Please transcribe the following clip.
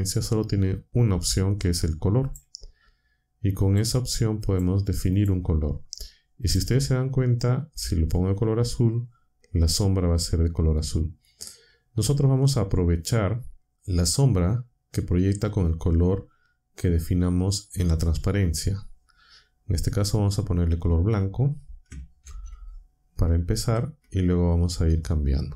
Solo tiene una opción, que es el color, y con esa opción podemos definir un color. Y si ustedes se dan cuenta, si lo pongo de color azul, la sombra va a ser de color azul. Nosotros vamos a aprovechar la sombra que proyecta con el color que definamos en la transparencia. En este caso vamos a ponerle color blanco para empezar, y luego vamos a ir cambiando.